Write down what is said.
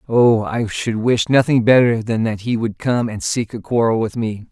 Oh, I should wish nothing better than that he would come and seek a quarrel with me.